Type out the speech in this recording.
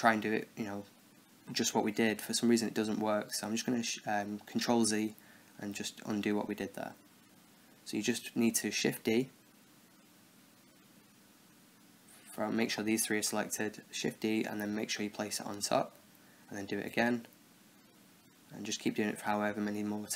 try and do it, you know, just what we did. For some reason it doesn't work, so I'm just going to Control Z and just undo what we did there. So you just need to Shift D, make sure these three are selected, Shift D, and then make sure you place it on top, and then do it again, and just keep doing it for however many more